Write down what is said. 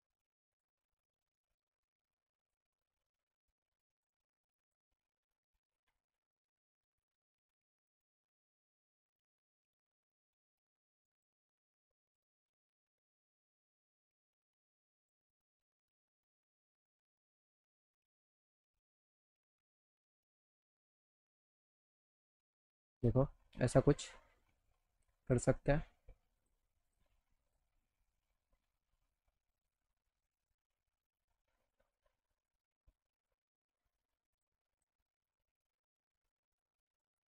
देखो ऐसा कुछ कर सकते हैं।